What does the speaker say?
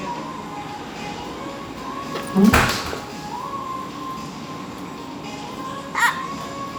(no speech)